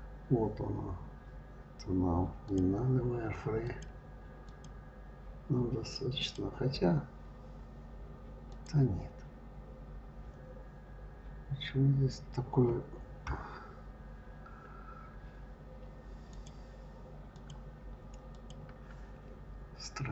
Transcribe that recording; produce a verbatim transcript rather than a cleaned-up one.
Вот она, это нам не надо wireframe, нам достаточно, хотя, да нет. Почему здесь такое?